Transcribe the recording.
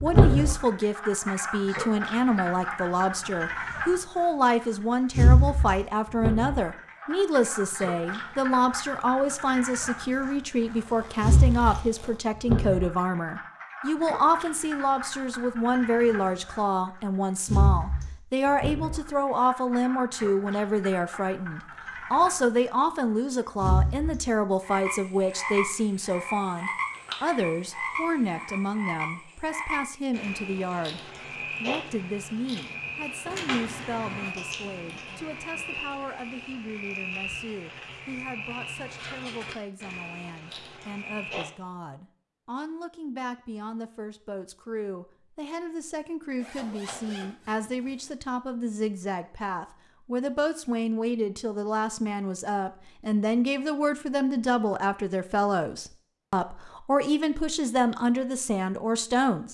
What a useful gift this must be to an animal like the lobster, whose whole life is one terrible fight after another. Needless to say, the lobster always finds a secure retreat before casting off his protecting coat of armor. You will often see lobsters with one very large claw and one small. They are able to throw off a limb or two whenever they are frightened. Also, they often lose a claw in the terrible fights of which they seem so fond. Others, horn-necked among them, pressed past him into the yard. What did this mean? Had some new spell been displayed to attest the power of the Hebrew leader Mesu, who had brought such terrible plagues on the land, and of his God? On looking back beyond the first boat's crew, the head of the second crew could be seen as they reached the top of the zigzag path, where the boatswain waited till the last man was up, and then gave the word for them to double after their fellows, up, or even pushes them under the sand or stones.